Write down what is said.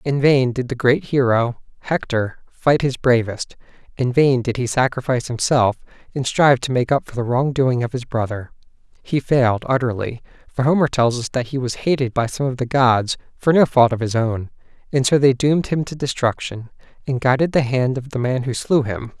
In vain did the great hero, Hector, fight his bravest. In vain did he sacrifice himself and strive to make up for the wrongdoing of his brother. He failed utterly, for Homer tells us that he was hated by some of the gods for no fault of his own, and so they doomed him to destruction, and guided the hand of the man who slew him